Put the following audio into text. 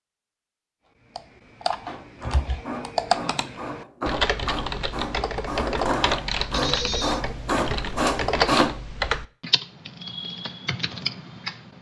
(no speech)